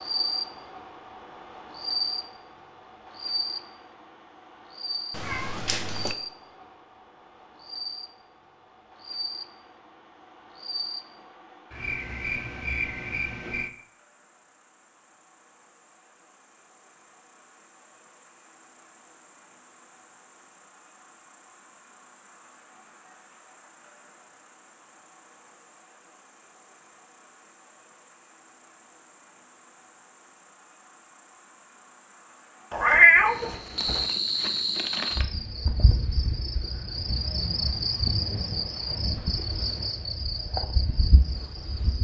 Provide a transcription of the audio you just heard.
(no speech)